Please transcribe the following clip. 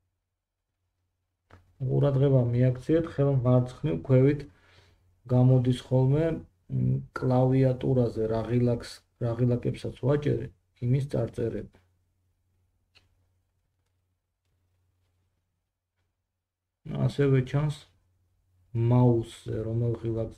ყურადღება მიაქციეთ, ხელმარცხნივ ქვევით გამოდის ხოლმე კლავიატურაზე რაღილაკებსაც ვაჭერე, იმის წარწერები. ასევე ჩანს მაუსზე, რომელ ღილაკს